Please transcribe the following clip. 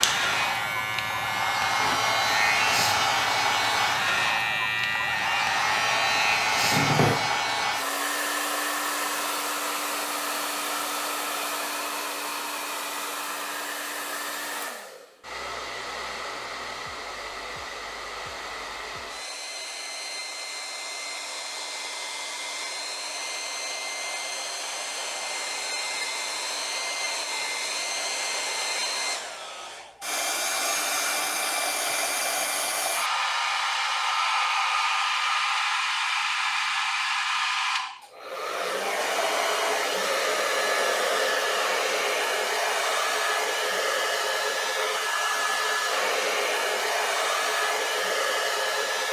(no speech)